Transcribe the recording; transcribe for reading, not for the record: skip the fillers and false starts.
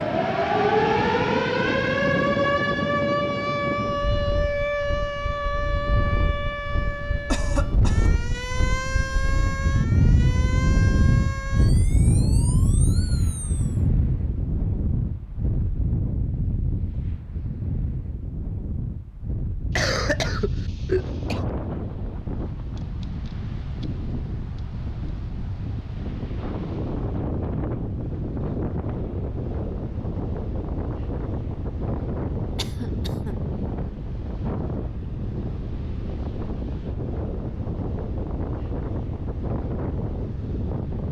(no speech)